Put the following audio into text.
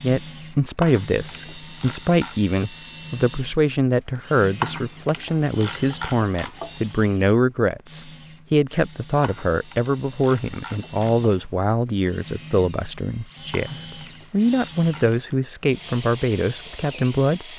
Yet, in spite of this, in spite even of the persuasion that to her this reflection that was his torment could bring no regrets, he had kept the thought of her ever before him in all those wild years of filibustering. She asked, "Were you not one of those who escaped from Barbados with Captain Blood?"